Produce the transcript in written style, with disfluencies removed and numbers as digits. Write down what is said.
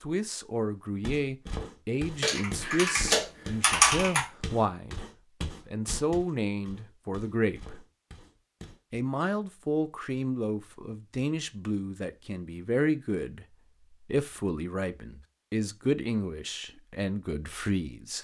Swiss or Gruyere, aged in Swiss Neuchâtel wine, and so named for the grape. A mild, full cream loaf of Danish blue that can be very good, if fully ripened, is good English and good Frise.